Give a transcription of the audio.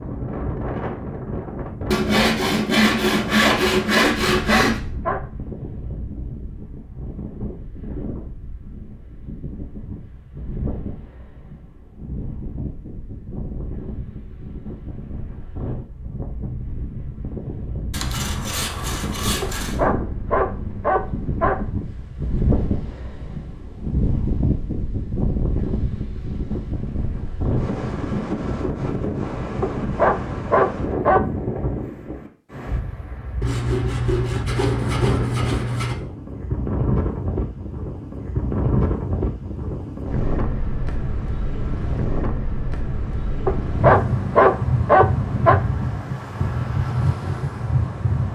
(no speech)